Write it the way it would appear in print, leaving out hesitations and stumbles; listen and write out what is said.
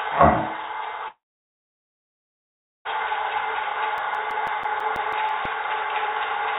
(no speech)